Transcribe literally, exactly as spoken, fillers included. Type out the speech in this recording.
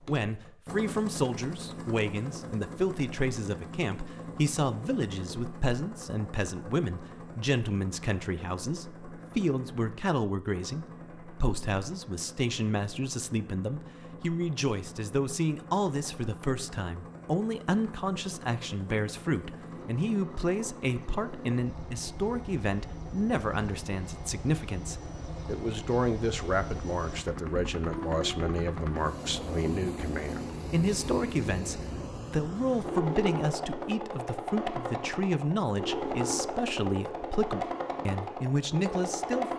when, free from soldiers, wagons, and the filthy traces of a camp, he saw villages with peasants and peasant women, gentlemen's country houses, fields where cattle were grazing, post houses with station masters asleep in them. He rejoiced as though seeing all this for the first time. Only unconscious action bears fruit, and he who plays a part in an historic event never understands its significance. It was during this rapid march that the regiment lost many of the marks of a new command. In historic events, the rule forbidding us to eat of the fruit of the tree of knowledge is specially applicable, and in which Nicholas still